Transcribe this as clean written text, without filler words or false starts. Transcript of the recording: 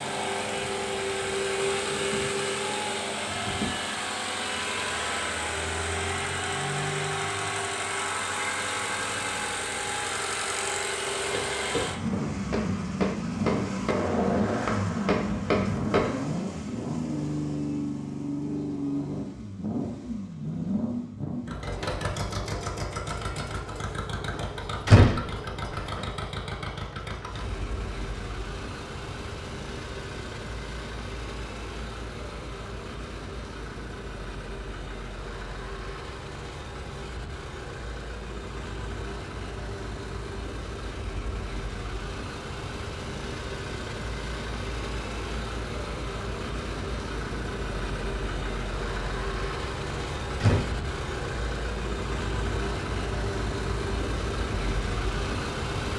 (no speech)